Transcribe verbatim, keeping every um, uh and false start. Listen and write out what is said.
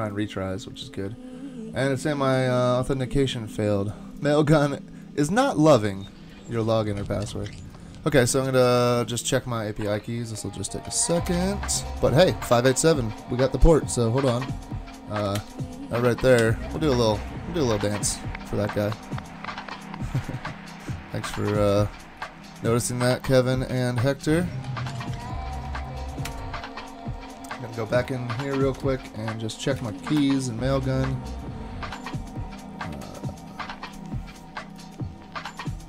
nine retries, which is good. And it's saying my uh, authentication failed. Mailgun is not loving your login or password. Okay, so I'm gonna just check my A P I keys. This will just take a second. But hey, five eight seven, we got the port. So hold on. Uh, that right there. We'll do a little, we'll do a little dance for that guy. Thanks for uh, noticing that, Kevin and Hector. I'm gonna go back in here real quick and just check my keys and Mailgun.